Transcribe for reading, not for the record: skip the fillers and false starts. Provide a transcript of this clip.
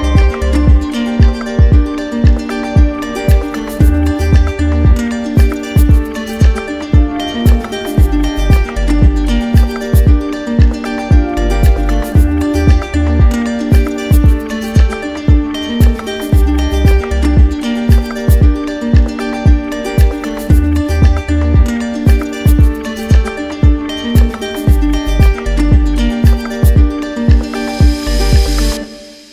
(no speech)